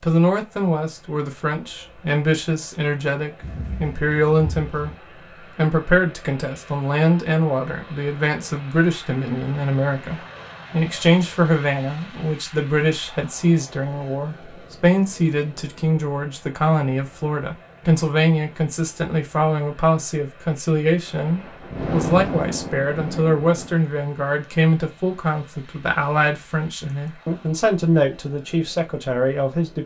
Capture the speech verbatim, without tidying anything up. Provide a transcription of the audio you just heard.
To the north and west were the French, ambitious, energetic, imperial in temper, and prepared to contest on land and water the advance of British dominion in America. In exchange for Havana, which the British had seized during the war, Spain ceded to King George the colony of Florida. Pennsylvania, consistently following a policy of conciliation, was likewise spared until her western vanguard came into full conflict with the allied French and, and sent a note to the chief secretary of his